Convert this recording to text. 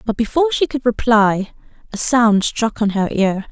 But before she could reply, a sound struck on her ear.